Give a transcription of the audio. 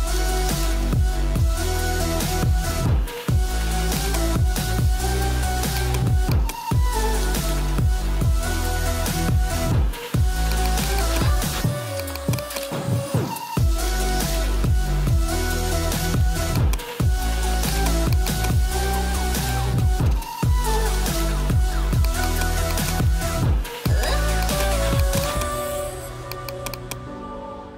(no speech)